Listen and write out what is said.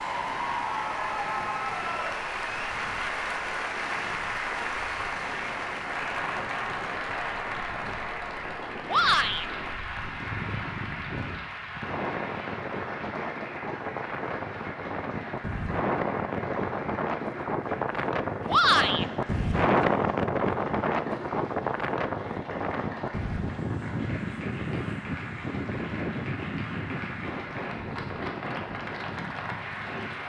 (no speech)